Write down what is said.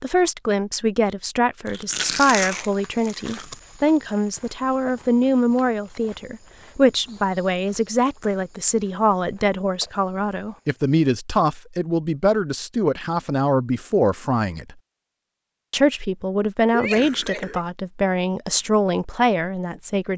The first glimpse we get of Stratford is the spire of Holy Trinity. Then comes the tower of the new Memorial Theater, which, by the way, is exactly like the City Hall at Dead Horse, Colorado. If the meat is tough, it will be better to stew it half an hour before frying it. Church people would have been outraged at the thought of burying a strolling player in that sacred